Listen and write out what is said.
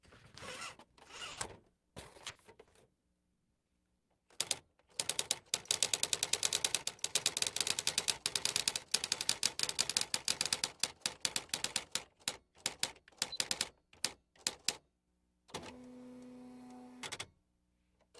(no speech)